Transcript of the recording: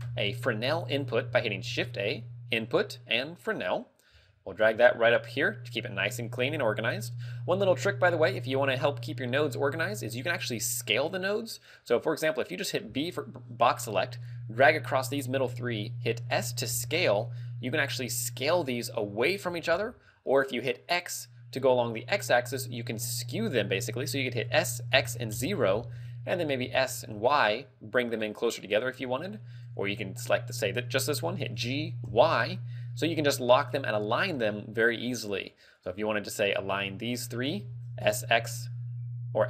a Fresnel input by hitting Shift-A, Input, and Fresnel. We'll drag that right up here to keep it nice and clean and organized. One little trick, by the way, if you want to help keep your nodes organized, is you can actually scale the nodes. So for example, if you just hit B for box select, drag across these middle three, hit S to scale, you can actually scale these away from each other. Or if you hit X to go along the X-axis, you can skew them basically. So you could hit S, X, and 0, and then maybe S and Y, bring them in closer together if you wanted. Or you can select, say that just this one, hit G, Y, so you can just lock them and align them very easily. So if you wanted to say align these three, S, X, or